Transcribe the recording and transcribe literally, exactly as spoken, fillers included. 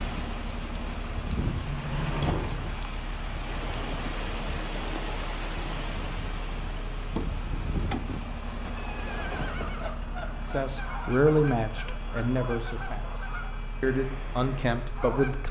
Success rarely matched and never surpassed. Bearded, unkempt, but with